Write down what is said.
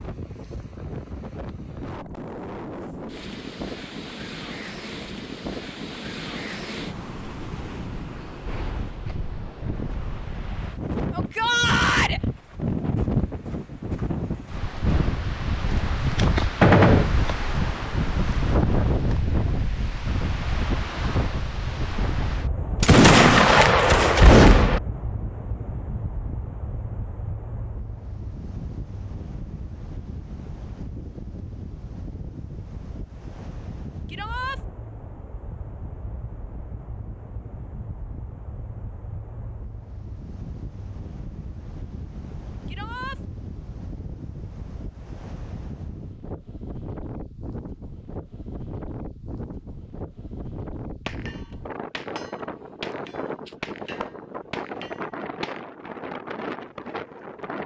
Oh God! Get off! Get off!